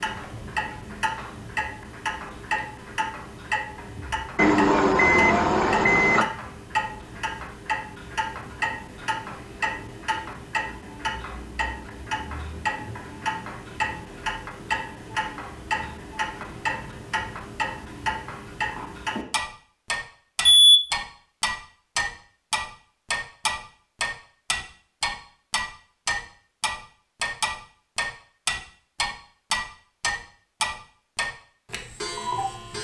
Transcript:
(no speech)